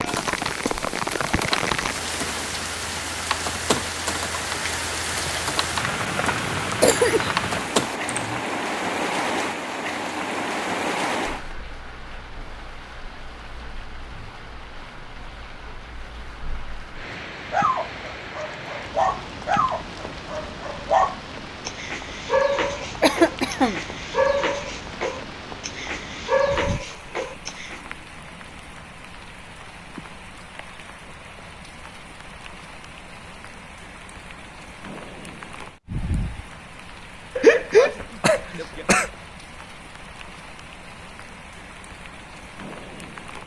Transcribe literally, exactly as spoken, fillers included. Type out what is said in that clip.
(no speech)